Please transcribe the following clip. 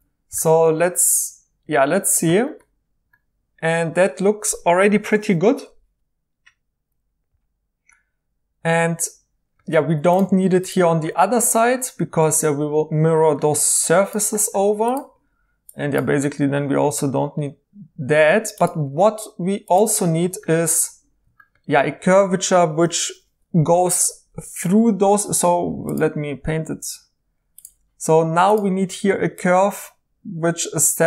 So let's see. And that looks already pretty good. And yeah, we don't need it here on the other side because we will mirror those surfaces over. And yeah, basically then we also don't need that. But what we also need is, yeah, a curvature which goes through those. So let me paint it. So now we need here a curve which is